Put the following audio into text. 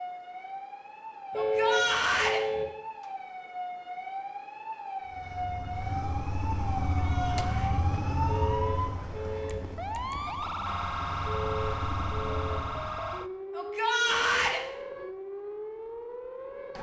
(no speech)